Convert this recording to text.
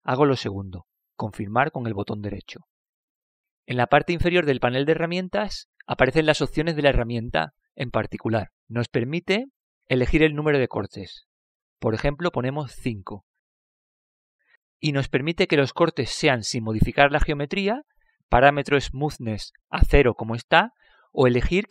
hago lo segundo, confirmar con el botón derecho. En la parte inferior del panel de herramientas aparecen las opciones de la herramienta en particular. Nos permite elegir el número de cortes. Por ejemplo, ponemos 5. Y nos permite que los cortes sean sin modificar la geometría, parámetro smoothness a 0 como está, o elegir